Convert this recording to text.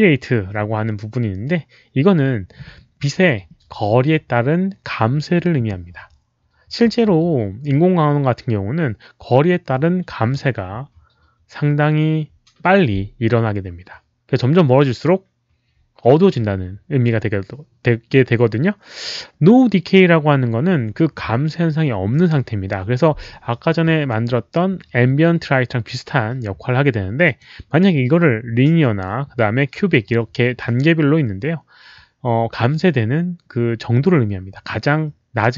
레이트라고 하는 부분이 있는데 이거는 빛의 거리에 따른 감쇄를 의미합니다. 실제로 인공광원 같은 경우는 거리에 따른 감쇄가 상당히 빨리 일어나게 됩니다. 점점 멀어질수록 어두워진다는 의미가 되게 되거든요. No decay라고 하는 거는 그 감쇄 현상이 없는 상태입니다. 그래서 아까 전에 만들었던 ambient light랑 비슷한 역할을 하게 되는데, 만약에 이거를 리니어나 그 다음에 큐빅 이렇게 단계별로 있는데요. 감쇄되는 그 정도를 의미합니다. 가장 낮은